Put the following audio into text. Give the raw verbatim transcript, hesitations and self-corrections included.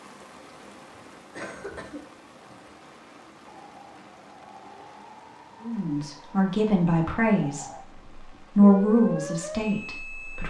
Wounds are given by praise, nor rules of state, but